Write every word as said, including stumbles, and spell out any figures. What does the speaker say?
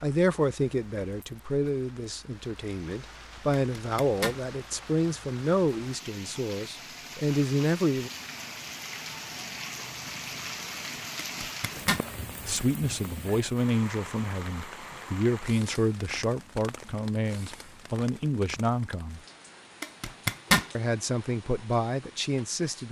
I therefore think it better to prelude this entertainment by an avowal that it springs from no Eastern source and is in every... Sweetness of the voice of an angel from heaven, the Europeans heard the sharp-barked commands of an English non-com. Had something put by that she insisted